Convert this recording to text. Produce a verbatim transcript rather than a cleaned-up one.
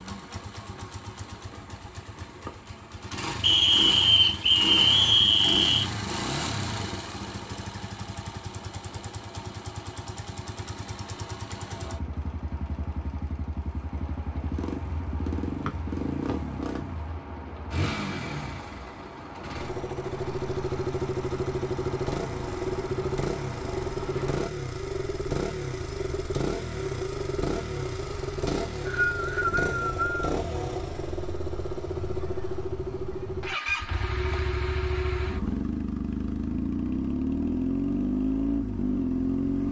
(no speech)